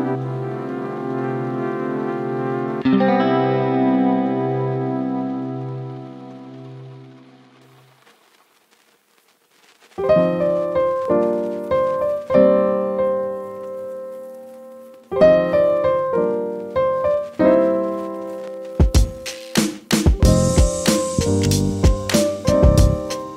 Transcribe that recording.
(no speech)